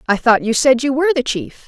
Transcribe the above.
I thought you said you were the chief.